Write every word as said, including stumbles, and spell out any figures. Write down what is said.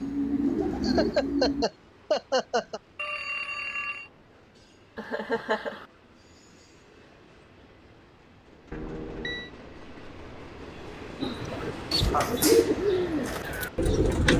(no speech)